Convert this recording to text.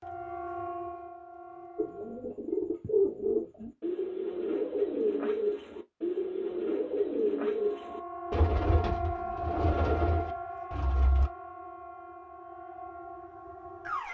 (no speech)